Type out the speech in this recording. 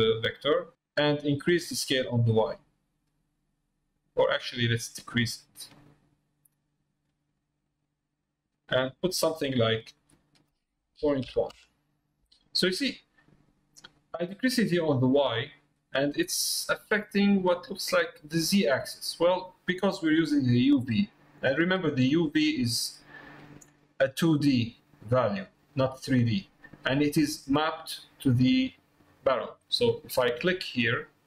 the vector and increase the scale on the y. Or actually, let's decrease it. And put something like 0.1. So you see, I decrease it here on the y, and it's affecting what looks like the z-axis. Well, because we're using the UV. And remember, the UV is a 2D value, not 3D. And it is mapped to the barrel. So if I click here,